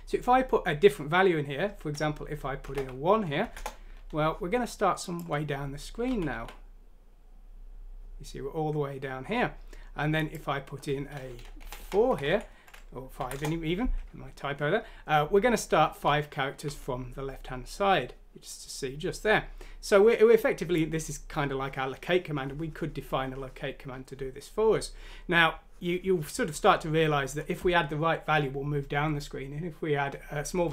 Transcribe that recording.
So if I put a different value in here, for example, if I put in a 1 here, well, we're going to start some way down the screen now. You see, we're all the way down here. And then if I put in a 4 here, or 5 even, my typo there, we're going to start 5 characters from the left-hand side, just to see just there. So we're effectively, this is kind of like our locate command, and we could define a locate command to do this for us. Now, you'll sort of start to realize that if we add the right value, we'll move down the screen, and if we add a small